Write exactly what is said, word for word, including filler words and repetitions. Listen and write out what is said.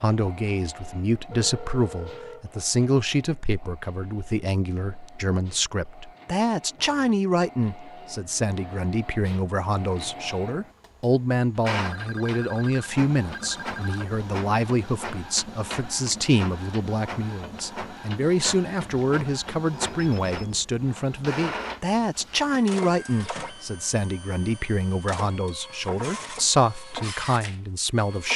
Hondo gazed with mute disapproval at the single sheet of paper covered with the angular German script. "That's Chinese writing," said Sandy Grundy, peering over Hondo's shoulder. Old Man Ballmer had waited only a few minutes when he heard the lively hoofbeats of Fritz's team of little black mules, and very soon afterward his covered spring wagon stood in front of the gate. "That's Chinese writing," said Sandy Grundy, peering over Hondo's shoulder. Soft and kind and smelled of